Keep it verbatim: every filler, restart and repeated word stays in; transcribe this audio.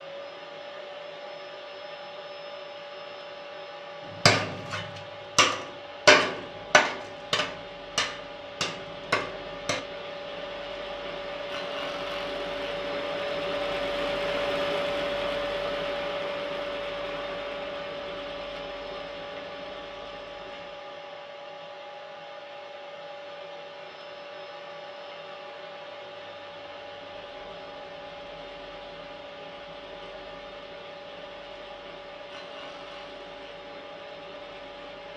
(no speech)